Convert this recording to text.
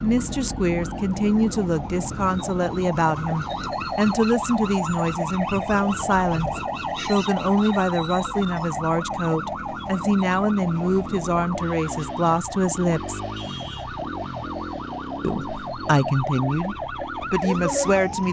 Mr. Squeers continued to look disconsolately about him and to listen to these noises in profound silence, broken only by the rustling of his large coat as he now and then moved his arm to raise his glass to his lips. I continued, but you must swear to me